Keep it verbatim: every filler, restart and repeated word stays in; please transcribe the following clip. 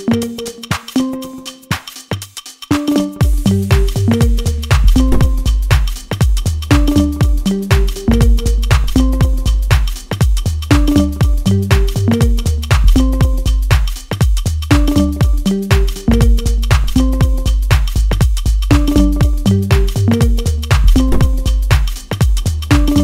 (no speech)